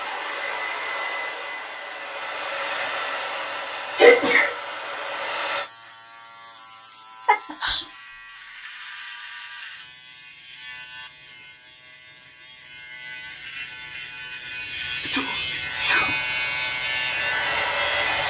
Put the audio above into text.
(no speech)